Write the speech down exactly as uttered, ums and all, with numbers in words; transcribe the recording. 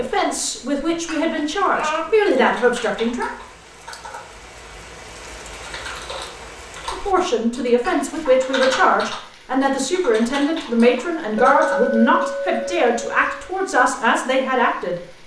offence with which we had been charged. Merely that of obstructing traffic. Proportion to the offence with which we were charged, and that the superintendent, the matron, and guards would not have dared to act towards us as they had acted,